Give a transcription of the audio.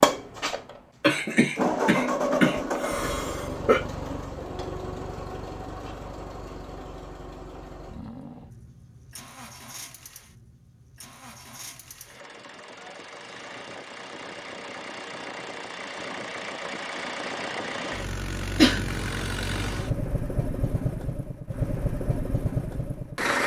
(no speech)